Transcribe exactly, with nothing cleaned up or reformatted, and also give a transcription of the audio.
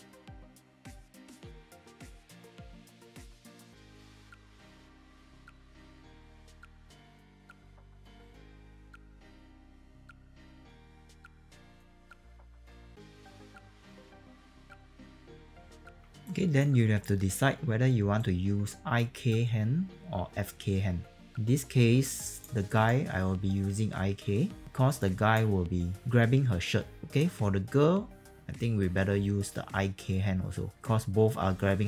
Okay, then you have to decide whether you want to use I K hand or F K hand. In this case, the guy, I will be using I K because the guy will be grabbing her shirt. Okay, for the girl, I think we better use the I K hand also because both are grabbing